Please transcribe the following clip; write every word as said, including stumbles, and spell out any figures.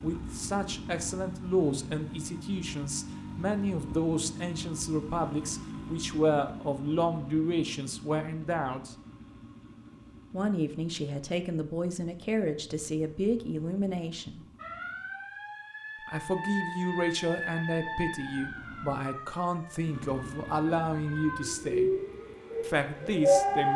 With such excellent laws and institutions, many of those ancient republics, which were of long durations, were endowed. One evening she had taken the boys in a carriage to see a big illumination. I forgive you, Rachel, and I pity you, but I can't think of allowing you to stay. In fact, this, they